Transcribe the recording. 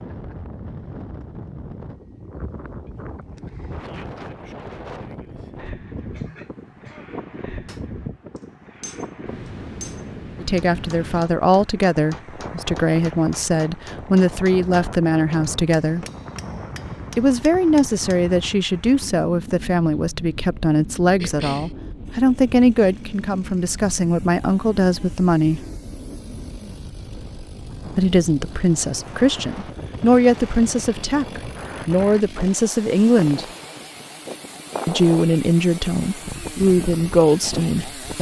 They take after their father all together, Mr. Gray had once said when the three left the manor house together. It was very necessary that she should do so if the family was to be kept on its legs at all. I don't think any good can come from discussing what my uncle does with the money. But it isn't the Princess of Christian, nor yet the Princess of Teck, nor the Princess of England. The Jew in an injured tone. Reuben Goldstein.